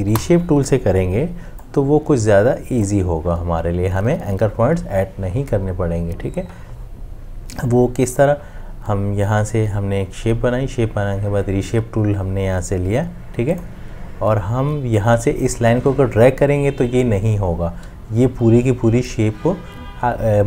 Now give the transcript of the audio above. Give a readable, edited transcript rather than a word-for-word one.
Reshape tool से करेंगे तो वो कुछ ज़्यादा इजी होगा हमारे लिए, हमें एंकर पॉइंट्स ऐड नहीं करने पड़ेंगे। ठीक है, वो किस तरह, हम यहाँ से हमने एक शेप बनाई, शेप बनाने के बाद रीशेप टूल हमने यहाँ से लिया। ठीक है, और हम यहाँ से इस लाइन को अगर ड्रैग करेंगे तो ये नहीं होगा, ये पूरी की पूरी शेप को